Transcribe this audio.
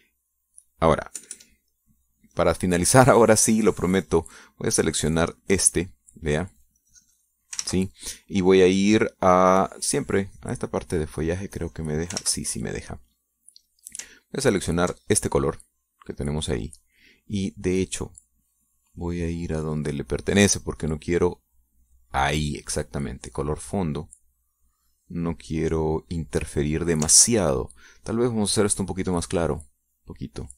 Ahora, para finalizar, ahora sí, lo prometo, voy a seleccionar vea, ¿sí? Y voy a ir siempre a esta parte de follaje, creo que me deja, sí me deja. Voy a seleccionar este color que tenemos ahí, y de hecho, voy a ir a donde le pertenece, porque no quiero ahí exactamente, color fondo. No quiero interferir demasiado. Tal vez vamos a hacer esto un poquito más claro. Poquito.